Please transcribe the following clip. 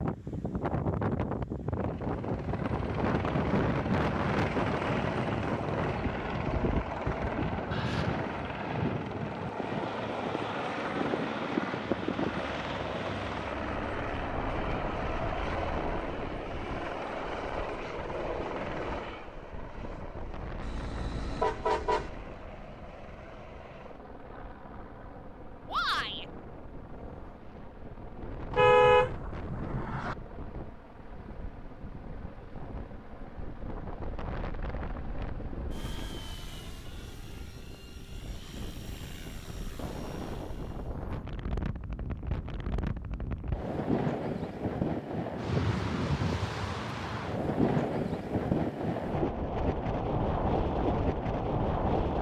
(no speech)